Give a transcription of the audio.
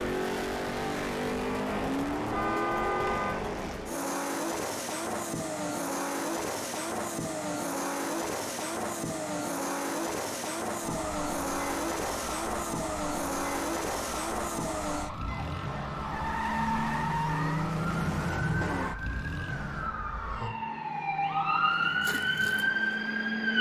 (no speech)